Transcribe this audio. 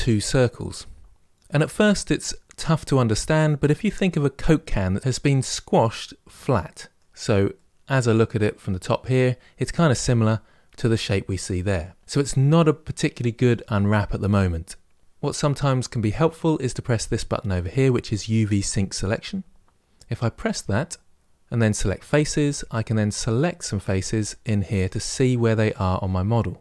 2 circles. And at first it's tough to understand, but if you think of a Coke can that has been squashed flat, so as I look at it from the top here, it's kind of similar to the shape we see there. So it's not a particularly good unwrap at the moment. What sometimes can be helpful is to press this button over here, which is UV Sync Selection. If I press that and then select faces, I can then select some faces in here to see where they are on my model.